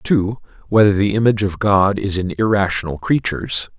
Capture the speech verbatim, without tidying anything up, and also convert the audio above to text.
two. Whether the image of God is in irrational creatures.